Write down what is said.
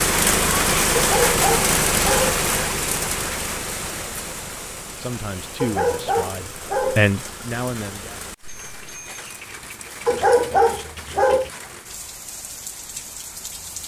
Sometimes 2 in a stride. And now and then...